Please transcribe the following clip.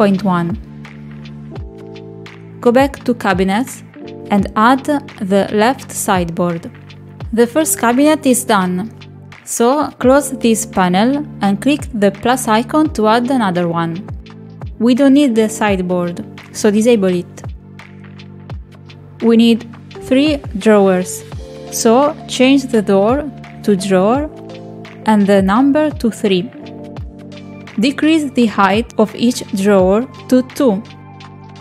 6.1. Go back to cabinets and add the left sideboard. The first cabinet is done, so close this panel and click the plus icon to add another one. We don't need the sideboard, so disable it. We need 3 drawers, so change the door to drawer and the number to 3. Decrease the height of each drawer to 2.